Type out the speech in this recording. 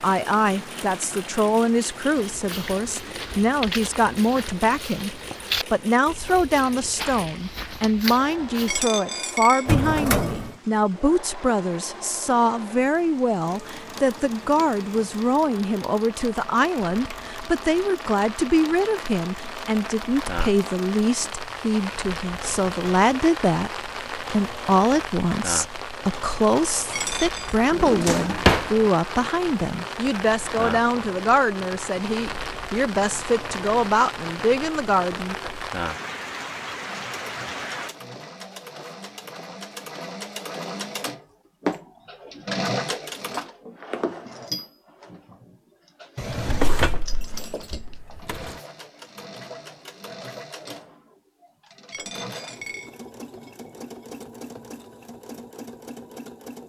"Aye, aye, that's the Troll and his crew," said the Horse. "Now he's got more to back him. But now throw down the stone, and mind you throw it far behind me." Now Boots Brothers saw very well that the guard was rowing him over to the island, but they were glad to be rid of him and didn't pay the least heed to him. So the lad did that, and all at once a close, thick bramblewood grew up behind them. "You'd best go down to the gardener," said he. "You're best fit to go about and dig in the garden."